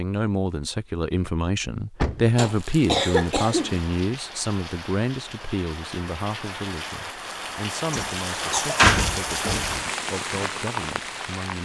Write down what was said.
no more than secular information, there have appeared during the past 10 years some of the grandest appeals in behalf of religion, and some of the most effective interpretations of God's government among the